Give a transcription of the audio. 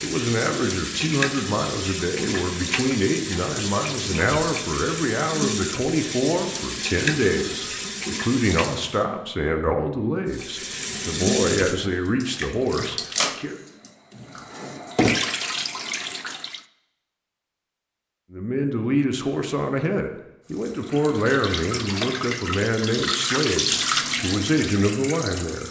It was an average of 200 miles a day, or between 8 and 9 miles an hour for every hour of the 24 for 10 days, including all stops and all delays. The boy, as they reached the horse, the men to lead his horse on ahead. He went to Fort Laramie and looked up a man named Slade, who was agent of the line there.